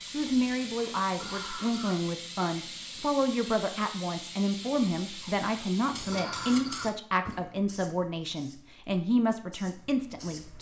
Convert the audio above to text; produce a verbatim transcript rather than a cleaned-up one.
whose merry blue eyes were twinkling with fun. Follow your brother at once, and inform him that I cannot permit any such act of insubordination, and he must return instantly